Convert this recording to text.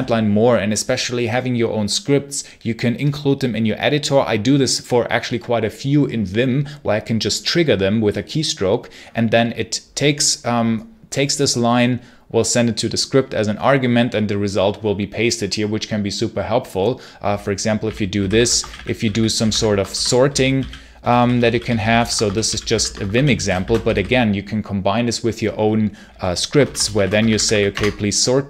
outline more, and especially having your own scripts, you can include them in your editor. I do this for actually quite a few in Vim, where I can just trigger them with a keystroke, and then it takes this line, will send it to the script as an argument, and the result will be pasted here, which can be super helpful. For example, if you do this, if you do some sort of sorting that you can have. So this is just a Vim example, but again, you can combine this with your own scripts, where then you say, okay, please sort